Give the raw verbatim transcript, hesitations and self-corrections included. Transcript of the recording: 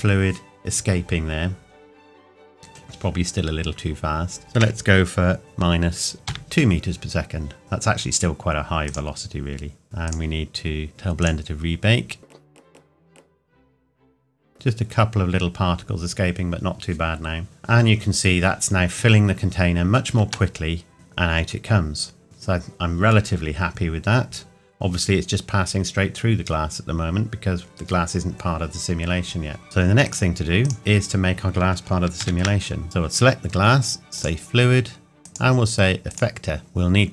fluid escaping there. It's probably still a little too fast. So let's go for minus two meters per second. That's actually still quite a high velocity really. And we need to tell Blender to rebake. Just a couple of little particles escaping, but not too bad now. And you can see that's now filling the container much more quickly, and out it comes. So I'm relatively happy with that. Obviously it's just passing straight through the glass at the moment because the glass isn't part of the simulation yet. So the next thing to do is to make our glass part of the simulation. So we'll select the glass, say fluid, and we'll say effector. We'll need